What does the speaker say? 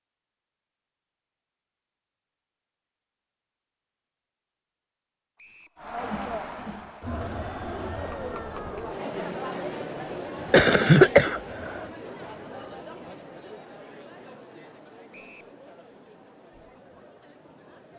(no speech)